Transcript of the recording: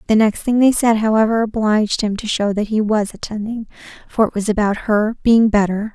The next thing they said, however, obliged him to show that he was attending, for it was about her being better